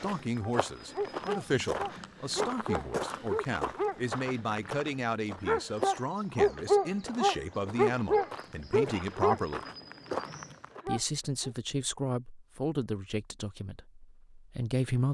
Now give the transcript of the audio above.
Stalking horses. Artificial. A stalking horse, or cow, is made by cutting out a piece of strong canvas into the shape of the animal and painting it properly. The assistants of the chief scribe folded the rejected document and gave him